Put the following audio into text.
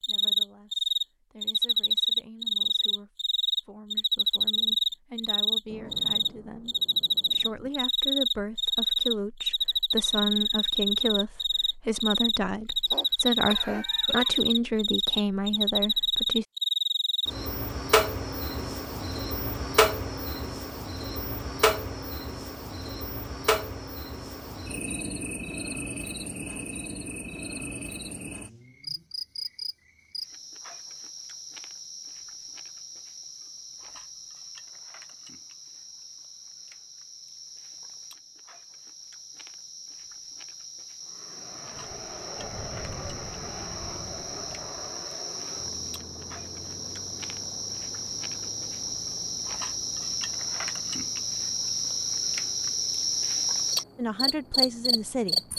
Nevertheless, there is a race of animals who were formed before me, and I will be your guide to them. Shortly after the birth of Kilhuch, the son of King Kilyth, his mother died. Said Arthur, "Not to injure thee came I hither, but to..." In 100 places in the city.